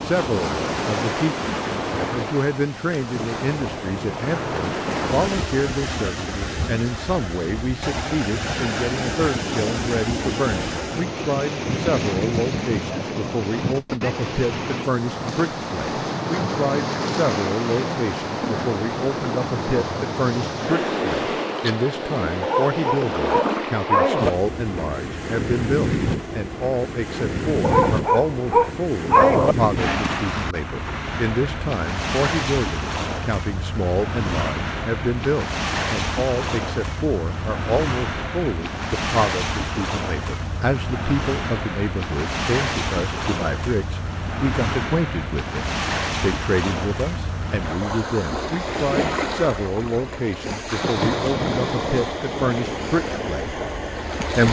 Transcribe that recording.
Several of the teachers who had been trained in the industries at Hampton volunteered their services, and in some way we succeeded in getting a third kiln ready for burning. We tried several locations before we opened up a pit that furnished brick flake. In this time, 40 buildings, counting small and large, have been built, and all except 4 are almost fully the product of student labor. In this time, 40 buildings, counting small and large, have been built, and all except 4 are almost fully the product of student labor. As the people of the neighborhood came to us to buy bricks, we got acquainted with them. They traded with us, and we with them. We tried several locations before we opened up a pit that furnished brick flake.